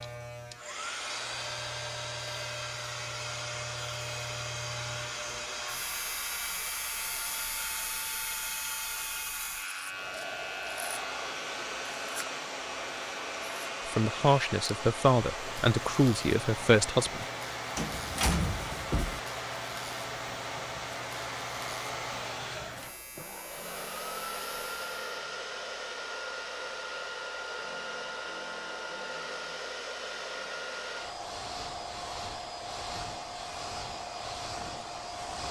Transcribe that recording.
From the harshness of her father and the cruelty of her first husband.